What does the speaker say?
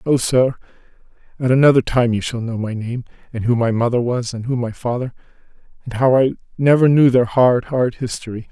"Oh, sir, at another time you shall know my name, and who my mother was, and who my father, and how I never knew their hard history.